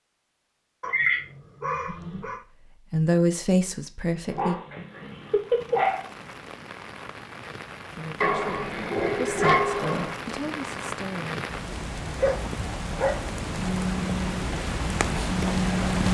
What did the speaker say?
And though his face was perfectly crystal still, he told us a story.